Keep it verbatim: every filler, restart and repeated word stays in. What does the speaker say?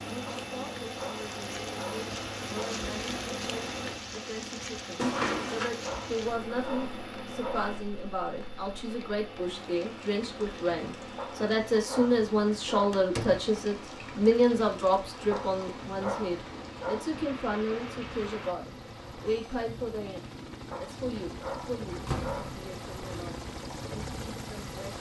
So that there was nothing surprising about it. I'll choose a great bush there, drenched with rain, so that as soon as one's shoulder touches it, millions of drops drip on one's head. They took him for a to pleasure God. We paid for the end. It's for you. It's for you.